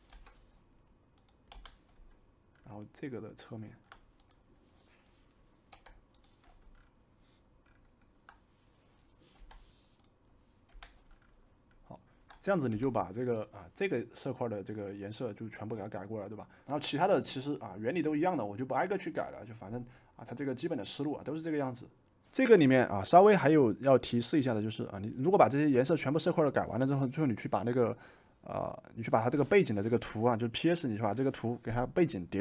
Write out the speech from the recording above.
然后这个的侧面。 这样子你就把这个这个色块的这个颜色就全部给它改过来，对吧？然后其他的其实原理都一样的，我就不挨个去改了，就反正它这个基本的思路都是这个样子。这个里面稍微还有要提示一下的就是你如果把这些颜色全部色块的改完了之后，最后你去把那个你去把它这个背景的这个图就是 PS， 你去把这个图给它背景叠。